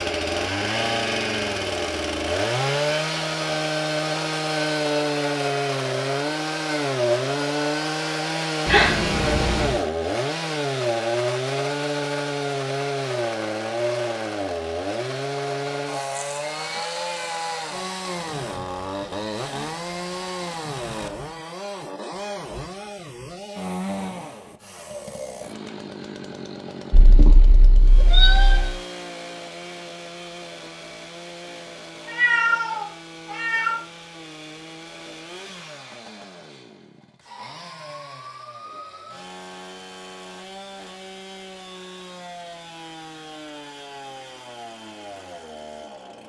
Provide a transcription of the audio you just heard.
(no speech)